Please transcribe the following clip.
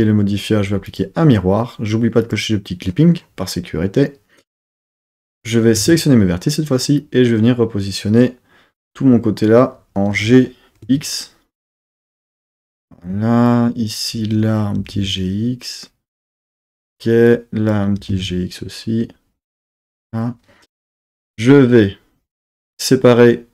Et le modifier, je vais appliquer un miroir. J'oublie pas de cocher le petit clipping par sécurité. Je vais sélectionner mes vertices cette fois-ci et je vais venir repositionner tout mon côté là en GX. Voilà, ici, là, un petit GX. Ok, là, un petit GX aussi. Là. Je vais séparer